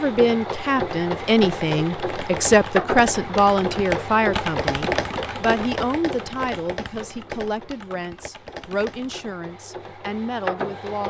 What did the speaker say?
Never been captain of anything except the Crescent Volunteer Fire Company, but he owned the title because he collected rents, wrote insurance, and meddled with law.